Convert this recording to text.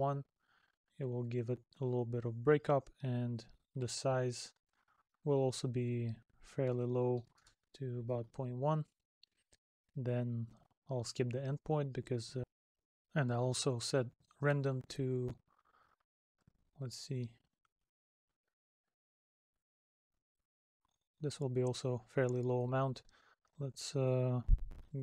1. It will give it a little bit of breakup, and the size will also be fairly low to about 0.1. Then I'll skip the endpoint because and I also set random to, let's see, this will be also fairly low amount. Let's